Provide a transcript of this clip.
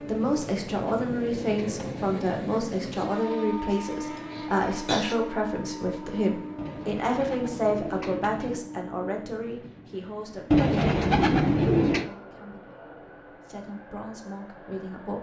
The most extraordinary things from the most extraordinary places are a special preference with him. In everything save acrobatics and oratory, he holds the prize. Sat on bronze monk reading a book.